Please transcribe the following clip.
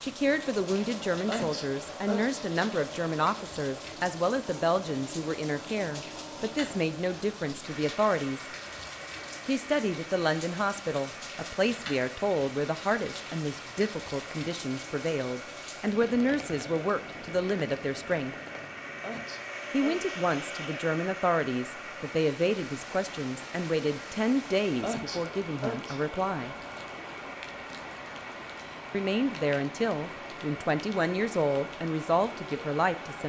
She cared for the wounded German soldiers and nursed a number of German officers, as well as the Belgians who were in her care, but this made no difference to the authorities. She studied at the London Hospital, a place, we are told, where the hardest and most difficult conditions prevailed, and where the nurses were worked to the limit of their strength. He went at once to the German authorities, but they evaded his questions and waited 10 days before giving him a reply. He remained there until, when 21 years old and resolved to give her life to